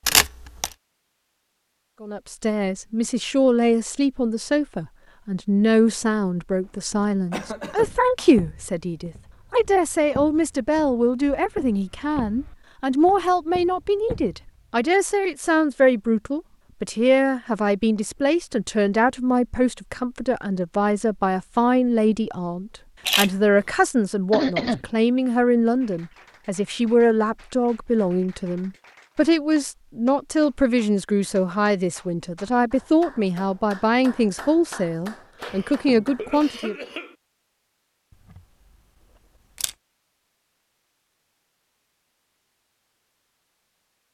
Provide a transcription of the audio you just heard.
Gone upstairs, Mrs. Shaw lay asleep on the sofa, and no sound broke the silence. "Oh, thank you," said Edith. "I dare say old Mr. Bell will do everything he can, and more help may not be needed. I dare say it sounds very brutal, but here have I been displaced and turned out of my post of comforter and adviser by a fine lady aunt, and there are cousins and what-not claiming her in London, as if she were a lapdog belonging to them. But it was not till provisions grew so high this winter that I bethought me how by buying things wholesale and cooking a good quantity of..."